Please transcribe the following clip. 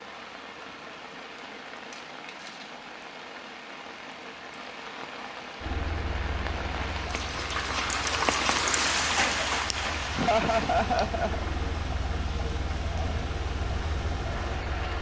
(no speech)